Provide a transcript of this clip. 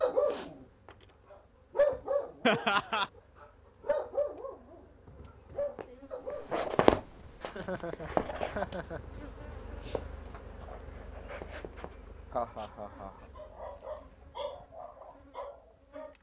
Ha ha ha ha.